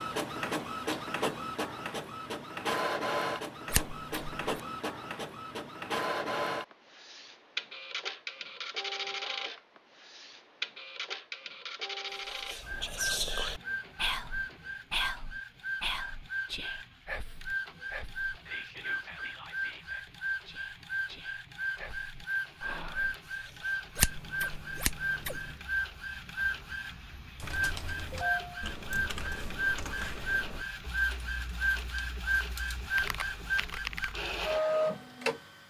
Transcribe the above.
(no speech)